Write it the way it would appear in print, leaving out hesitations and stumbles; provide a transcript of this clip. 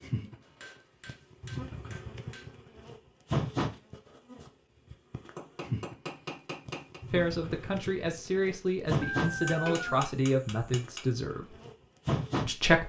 Affairs of the country as seriously as the incidental atrocity of methods deserve. Check